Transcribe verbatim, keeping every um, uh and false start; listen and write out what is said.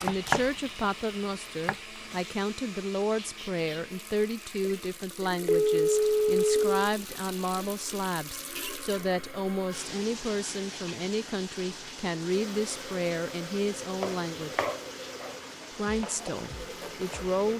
In the church of Paternoster, I counted the Lord's Prayer in thirty-two different languages inscribed on marble slabs, so that almost any person from any country can read this prayer in his own language. Grindstone, which rolled